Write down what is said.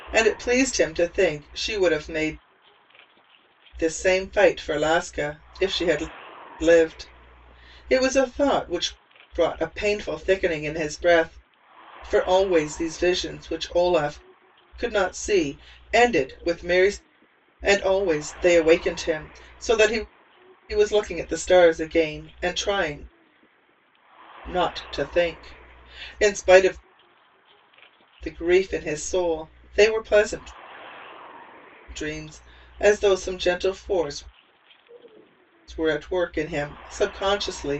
and it pleased him to think she would have made this same fight for Alaska if she had lived. It was a thought which brought a painful thickening in his breath, for always these visions which Olaf could not see ended with Mary's, and always they awakened him, so that he was looking at the stars again and trying not to think. In spite of the grief in his soul, they were pleasant dreams, as though some gentle force were at work in him subconsciously